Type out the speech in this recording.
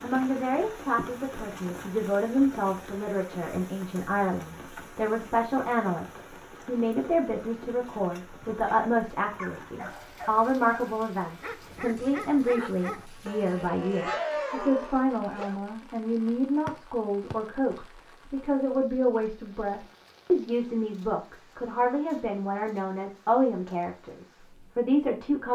Among the various classes of persons who devoted themselves to literature in ancient Ireland, there were special annalists, who made it their business to record, with the utmost accuracy, all remarkable events, simply and briefly, year by year. This is final, Alma, and you need not scold or coax, because it would be a waste of breath. Those used in these books could hardly have been what are known as Ogham characters, for these are too